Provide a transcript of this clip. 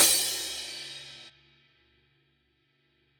(no speech)